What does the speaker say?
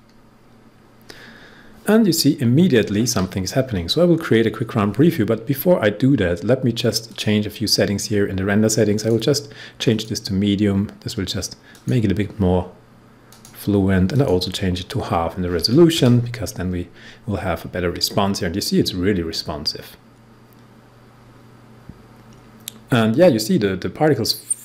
And you see immediately something is happening. So I will create a quick run preview, but before I do that, let me just change a few settings here in the render settings. I will just change this to medium. This will just make it a bit more fluent, and I also change it to half in the resolution, because then we will have a better response here. And you see it's really responsive. And yeah, you see the particles